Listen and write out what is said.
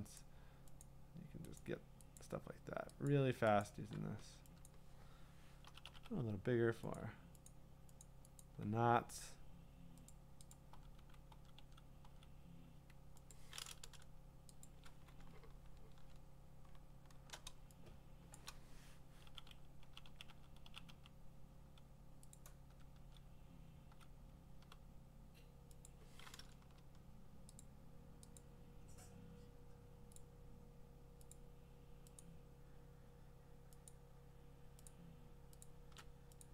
You can just get stuff like that really fast using this. A little bigger for the knots.